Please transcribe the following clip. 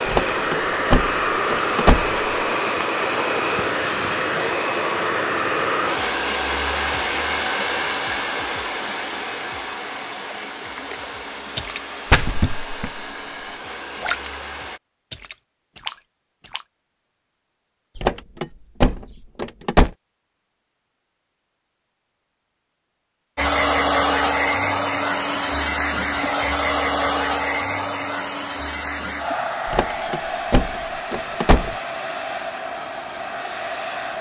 (no speech)